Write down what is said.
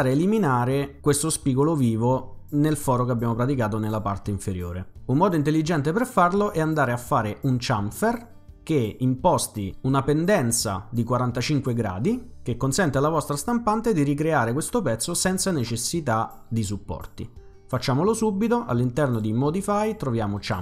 eliminare questo spigolo vivo nel foro che abbiamo praticato nella parte inferiore. Un modo intelligente per farlo è andare a fare un chamfer che imposti una pendenza di 45 gradi che consente alla vostra stampante di ricreare questo pezzo senza necessità di supporti. Facciamolo subito. All'interno di Modify troviamo Chamfer.